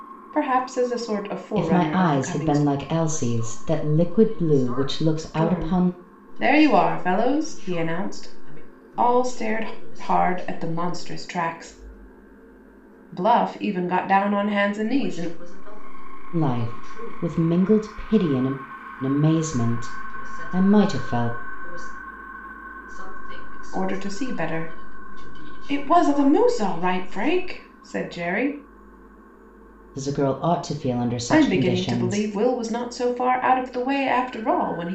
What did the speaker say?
Perhaps as a sort of forerunner. If my eyes had been like Elsie's, that liquid blue which looks out upon... "There you are, fellows," he announced. All stared hard at the monstrous tracks. Bluff even got down on hands and knees and... Life, with mingled pity and amazement. I might have felt... in order to see better. "It was a moose, all right, Frank," said Jerry. As a girl ought to feel under such conditions. I'm beginning to believe Will was not so far out of the way after all when